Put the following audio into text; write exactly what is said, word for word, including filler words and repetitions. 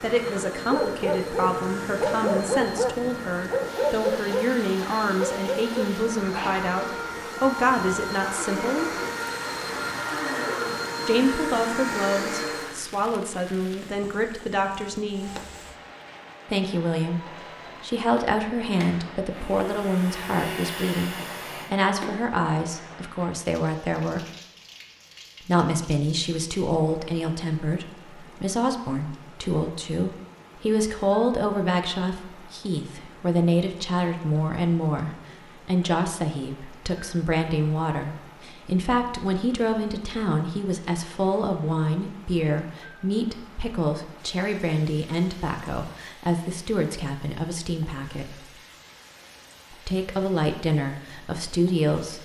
That it was a complicated problem, her common sense told her, though her yearning arms and aching bosom cried out, "Oh God, is it not simple?" Jane pulled off her gloves, swallowed suddenly, then gripped the doctor's knee. "Thank you, William." She held out her hand, but the poor little woman's heart was bleeding, and as for her eyes, of course they were at their work. Not Miss Binny, she was too old and ill-tempered. Miss Osborne, too old too. He was cold over Bagshot Heath, where the native chattered more and more, and Josh Sahib took some brandy and water. In fact, when he drove into town, he was as full of wine, beer, meat, pickles, cherry brandy, and tobacco as the steward's cabin of a steam packet. Take of a light dinner, of stewed eels,